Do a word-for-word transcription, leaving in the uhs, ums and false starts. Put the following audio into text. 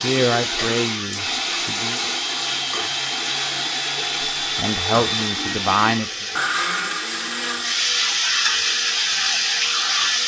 Hear I pray you to be, and help me to divine it.